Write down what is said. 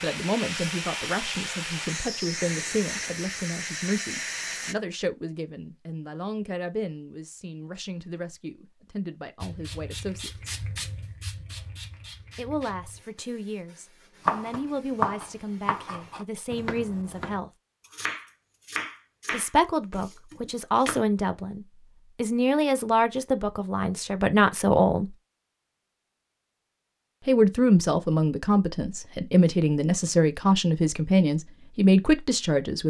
But at the moment when he thought the rations of his impetuous younger singer had left him at his mercy, another shout was given, and La Longue Carabine was seen rushing to the rescue, attended by all his white associates. It will last for 2 years, and then he will be wise to come back here for the same reasons of health. The Speckled Book, which is also in Dublin, is nearly as large as the Book of Leinster, but not so old. Hayward threw himself among the combatants, and imitating the necessary caution of his companions, he made quick discharges with